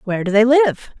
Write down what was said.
Where do they live?